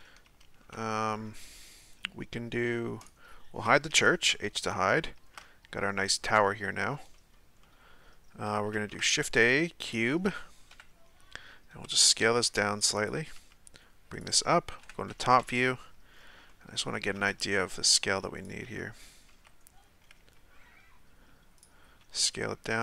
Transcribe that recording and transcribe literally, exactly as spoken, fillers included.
Um, we can do, we'll hide the church, H to hide. Got our nice tower here now. Uh, we're going to do Shift A, cube. And we'll just scale this down slightly. Bring this up, go into top view. I just want to get an idea of the scale that we need here. Scale it down.